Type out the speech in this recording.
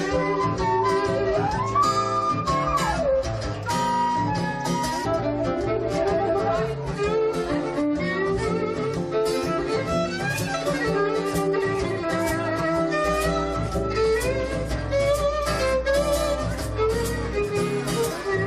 (no speech)